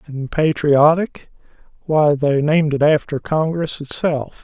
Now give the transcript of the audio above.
and patriotic? Why, they named it after Congress itself.